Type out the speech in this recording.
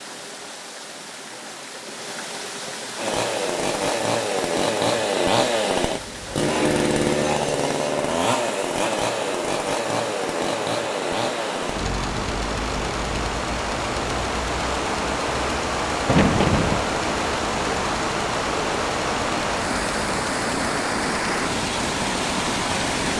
(no speech)